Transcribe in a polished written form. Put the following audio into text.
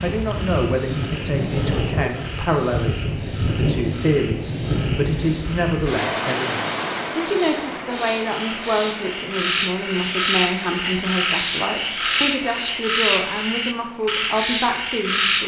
I do not know whether he has taken into account the parallelism of the two theories, but it is nevertheless evident. Did you notice the way that Miss Wells looked at me this morning, muttered Mary Hampton to her satellite. Ada dashed to the door and with a muffled "I'll be back soon,"